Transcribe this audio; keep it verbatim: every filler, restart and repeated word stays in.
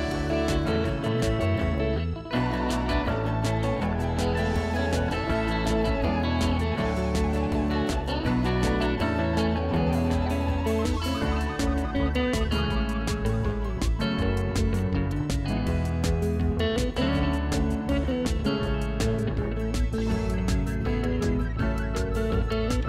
(no speech)